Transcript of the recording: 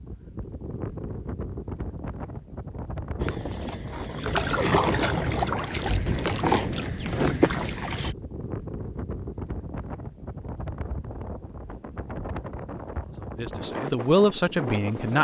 The will of such a being could not